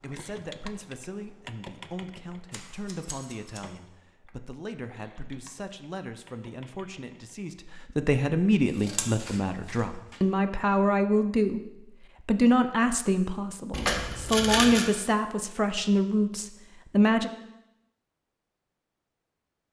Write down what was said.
It was said that Prince Vasily and the old count had turned upon the Italian, but the later had produced such letters from the unfortunate deceased that they had immediately let the matter drop. In my power I will do, but do not ask the impossible. So long as the sap was fresh in the roots, the magic